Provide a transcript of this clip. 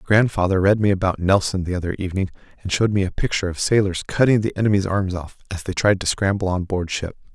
Grandfather read me about Nelson the other evening and showed me a picture of sailors cutting the enemy's arms off as they tried to scramble on board ship.